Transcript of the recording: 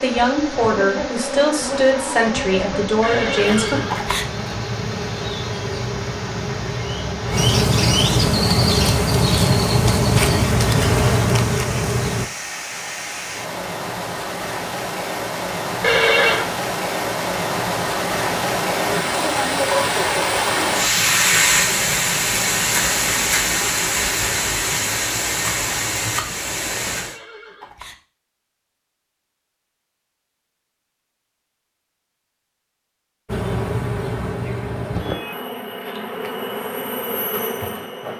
The young porter who still stood sentry at the door of Jane's room.